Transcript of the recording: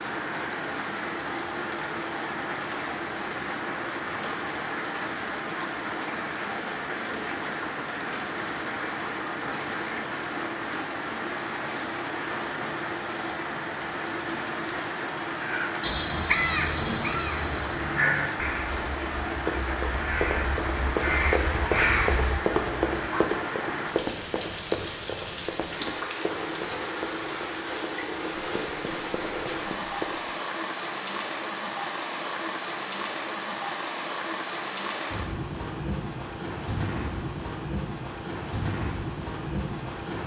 (no speech)